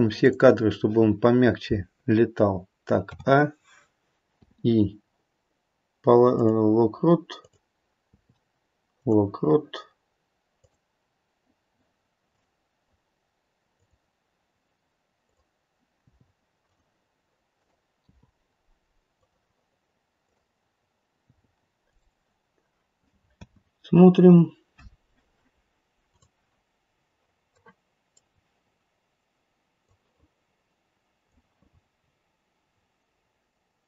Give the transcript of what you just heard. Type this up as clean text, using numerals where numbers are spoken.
все кадры, чтобы он помягче летал. Так, А и локрут. Смотрим.